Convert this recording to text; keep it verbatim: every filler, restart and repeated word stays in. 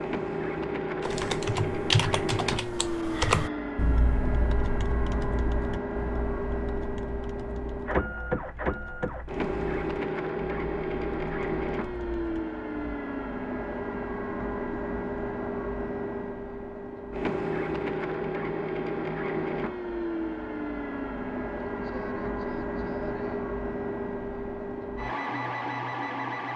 (no speech)